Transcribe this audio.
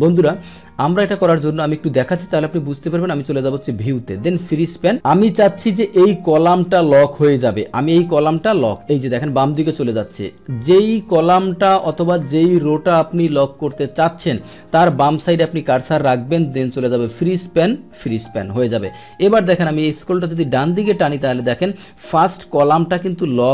বন্ধুরা আমরা এটা করার জন্য আমি একটু দেখাচ্ছি, তাহলে আপনি বুঝতে পারবেন। আমি চলে যাব হচ্ছে ভিউতে, দেন ফ্রি স্প্যান। আমি চাচ্ছি যে এই কলামটা লক হয়ে যাবে, আমি এই কলামটা লক, এই যে দেখেন বাম দিকে চলে যাচ্ছে। যেই কলামটা অথবা যেই রোটা আপনি লক করতে চাচ্ছেন তার বাম সাইডে আপনি কার্সার রাখবেন, দেন চলে যাবে ফ্রি স্প্যান হয়ে যাবে। এবার দেখেন আমি এই স্ক্রলটা যদি ডান দিকে টানি তাহলে দেখেন ফার্স্ট কলামটা কিন্তু লক